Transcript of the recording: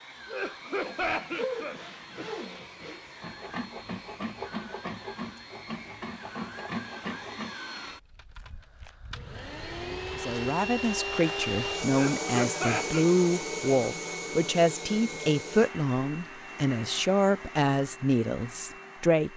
Is a ravenous creature known as the blue wolf, which has teeth a foot long and as sharp as needles. Drake